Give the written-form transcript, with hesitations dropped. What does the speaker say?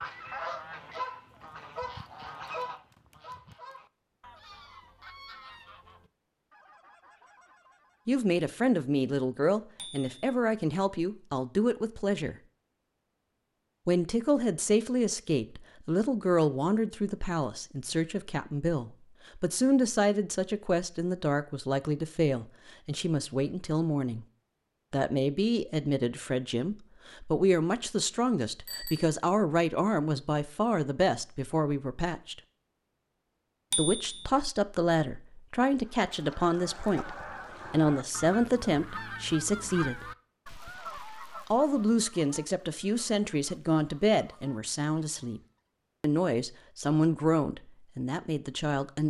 You've made a friend of me, little girl, and if ever I can help you, I'll do it with pleasure. When Tickle had safely escaped, the little girl wandered through the palace in search of Cap'n Bill, but soon decided such a quest in the dark was likely to fail, and she must wait until morning. "That may be," admitted Fredjim, "but we are much the strongest, because our right arm was by far the best before we were patched." The witch tossed up the ladder, trying to catch it upon this point, and on the 7th attempt she succeeded. All the Blueskins except a few sentries had gone to bed and were sound asleep. In a noise, someone groaned, and that made the child